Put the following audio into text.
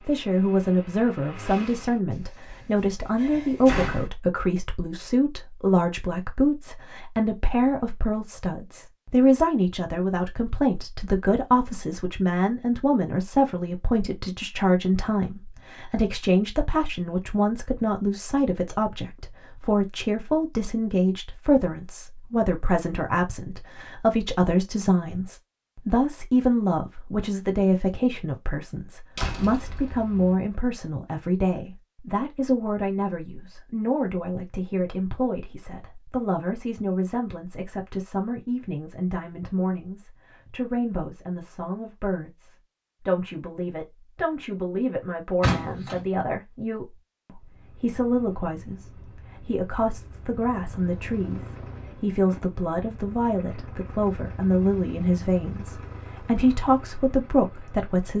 Fisher, who was an observer of some discernment, noticed under the overcoat a creased blue suit, large black boots, and a pair of pearl studs. They resign each other without complaint to the good offices which man and woman are severally appointed to discharge in time, and exchange the passion which once could not lose sight of its object for a cheerful, disengaged furtherance, whether present or absent, of each other's designs. Thus even love, which is the deification of persons, must become more impersonal every day. That is a word I never use, nor do I like to hear it employed, he said. The lover sees no resemblance except to summer evenings and diamond mornings, to rainbows and the song of birds. Don't you believe it? Don't you believe it, my poor man, said the other. You... He soliloquizes. He accosts the grass and the trees. He feels the blood of the violet, the clover, and the lily in his veins, and he talks with the brook that wets his